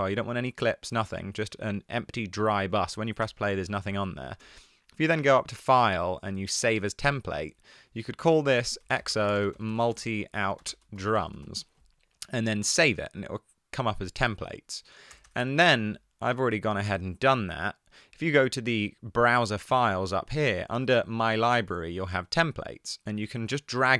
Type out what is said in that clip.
file. You don't want any clips, nothing, just an empty dry bus. When you press play, there's nothing on there. If you then go up to File and you Save as Template, you could call this XO multi-out drums and then save it, and it will come up as templates. And then I've already gone ahead and done that. If you go to the browser files up here, under My Library, you'll have templates, and you can just drag